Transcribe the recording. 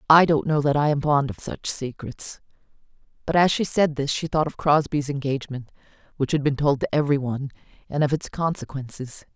I don't know that I am fond of such secrets." But as she said this, she thought of Crosby's engagement, which had been told to everyone, and of its consequences.